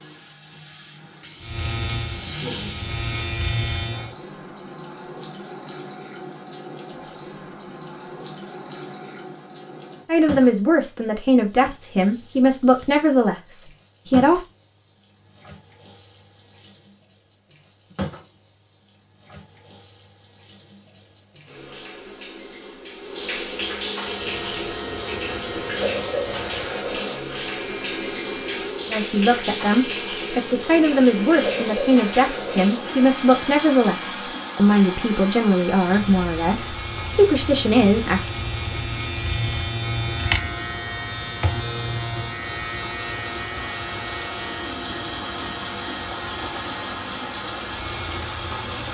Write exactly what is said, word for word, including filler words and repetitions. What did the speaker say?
The sight of them is worse than the pain of death to him. He must look nevertheless. He had often as he looks at them. If the sight of them is worse than the pain of death to him, he must look nevertheless. Minded people generally are, more or less. Superstition is, after